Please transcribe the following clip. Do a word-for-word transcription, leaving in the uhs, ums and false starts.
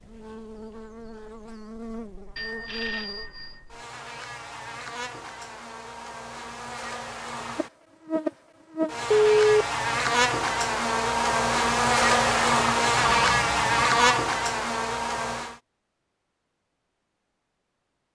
(no speech)